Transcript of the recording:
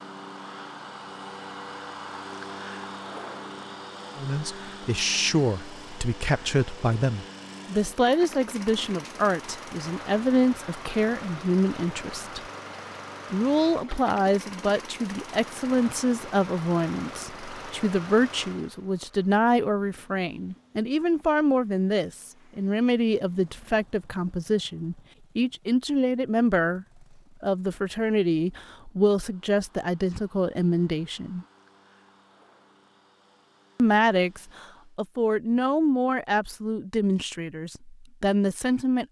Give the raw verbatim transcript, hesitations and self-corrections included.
Is sure to be captured by them. The slightest exhibition of art is an evidence of care and human interest. Rule applies but to the excellences of avoidance, to the virtues which deny or refrain, and even far more than this, in remedy of the defective composition, each interrelated member of the fraternity will suggest the identical emendation. Mathematics afford no more absolute demonstrators than the sentiment